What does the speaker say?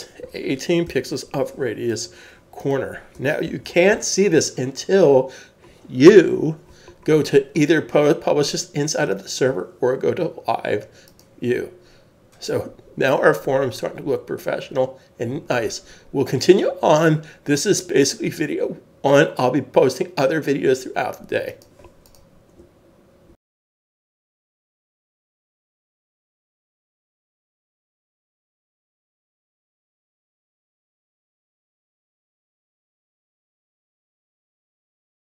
18 pixels of radius corner. Now you can't see this until you go to either publish this inside of the server or go to live view. So now our forum's starting to look professional and nice. We'll continue on. This is basically video on. I'll be posting other videos throughout the day.